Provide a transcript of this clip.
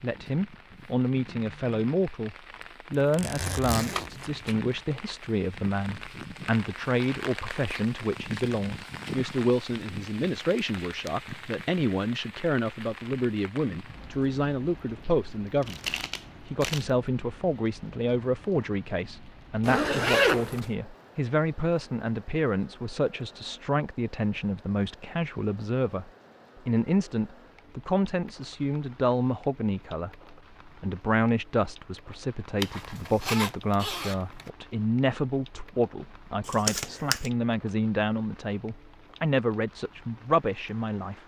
Let him, on the meeting a fellow mortal, learn at a glance to distinguish the history of the man, and the trade or profession to which he belongs. Mr. Wilson and his administration were shocked that anyone should care enough about the liberty of women to resign a lucrative post in the government. He got himself into a fog recently over a forgery case, and that is what brought him here. His very person and appearance were such as to strike the attention of the most casual observer. In an instant, the contents assumed a dull mahogany colour, and a brownish dust was precipitated to the bottom of the glass jar. "What ineffable twaddle!" I cried, slapping the magazine down on the table. "I never read such rubbish in my life."